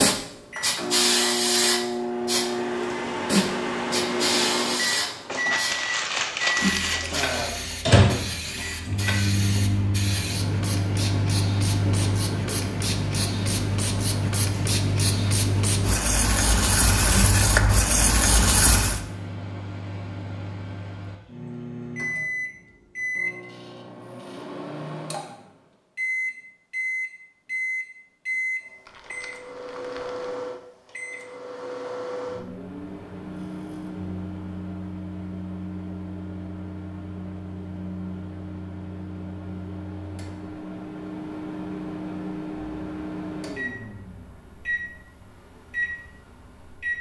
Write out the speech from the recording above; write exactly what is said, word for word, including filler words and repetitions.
(no speech)